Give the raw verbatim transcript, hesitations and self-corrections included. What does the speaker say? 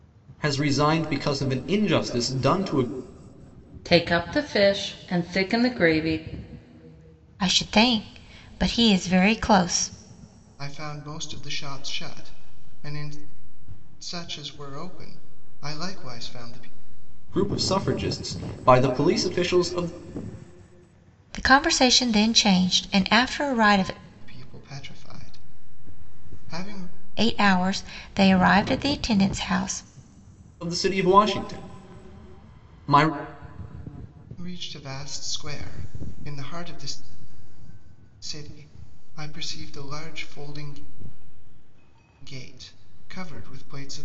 has resigned because of an injustice done to a... Take up the fish and thicken the gravy. I should think, but he is very close. I found most of the shops shut, and in such as were open, I likewise found the group of suffragists by the police officials of... The conversation then changed, and after a ride of people petrified. Having eight hours, they arrived at the attendance house of the city of Washington. My reached a vast square. In the heart of this city, I perceived a large folding gate covered with plates of